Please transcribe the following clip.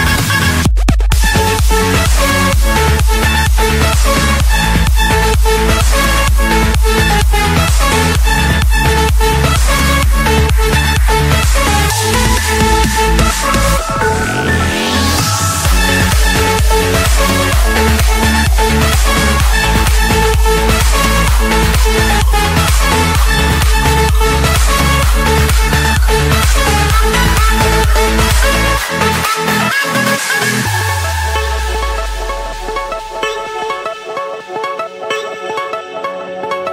(no speech)